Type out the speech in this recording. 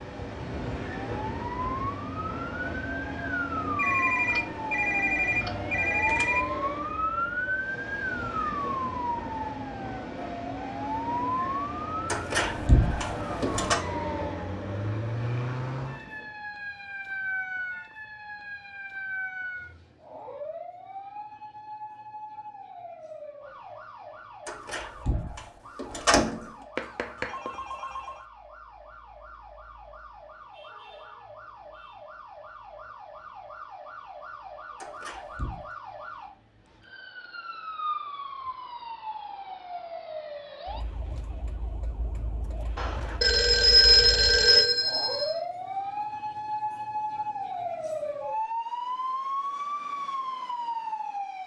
(no speech)